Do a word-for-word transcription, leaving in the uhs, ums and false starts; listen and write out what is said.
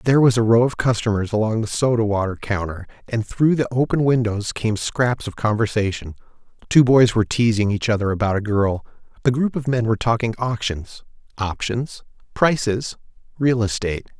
There was a row of customers along the soda water counter, and through the open windows came scraps of conversation. Two boys were teasing each other about a girl. A group of men were talking auctions, options, prices, real estate.